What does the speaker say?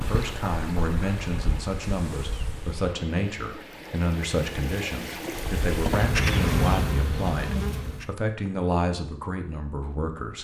first time were inventions in such numbers, of such a nature, and under such conditions, that they were rapidly and widely applied, affecting the lives of a great number of workers.